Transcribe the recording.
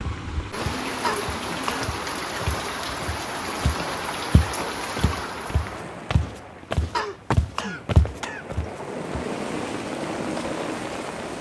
(no speech)